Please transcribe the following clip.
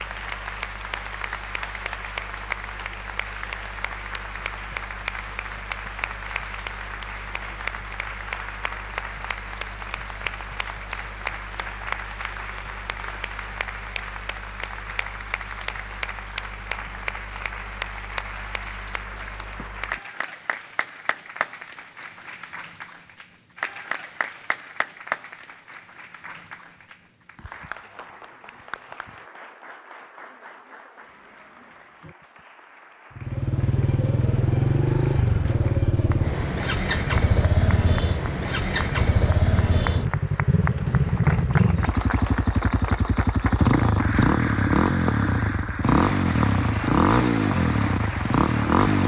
(no speech)